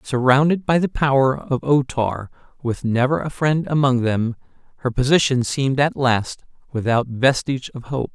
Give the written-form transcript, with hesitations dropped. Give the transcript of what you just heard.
Surrounded by the power of Otar, with never a friend among them, her position seemed at last without vestige of hope.